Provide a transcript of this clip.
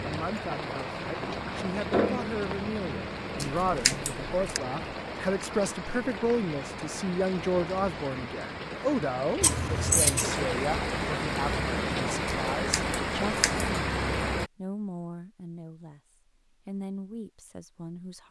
a month outside, she had then brought her of Amelia, and Rawdon, with a hoarse laugh, had expressed a perfect willingness to see young George Osborne again. "Odo!" exclaimed Celia, looking after her in surprise. "Just no more and no less, and then weeps as one whose